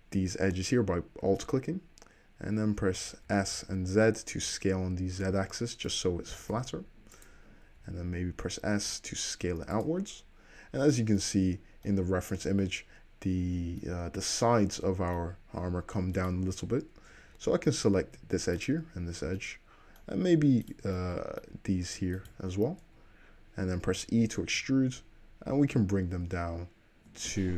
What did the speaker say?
these edges here by alt-clicking, and then press S and Z to scale on the Z-axis just so it's flatter, and then maybe press S to scale it outwards. And as you can see in the reference image, the sides of our armor come down a little bit. So I can select this edge here and this edge, and maybe these here as well, and then press E to extrude, and we can bring them down to